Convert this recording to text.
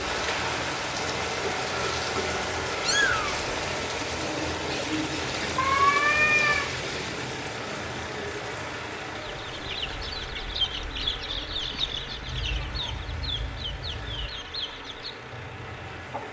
(no speech)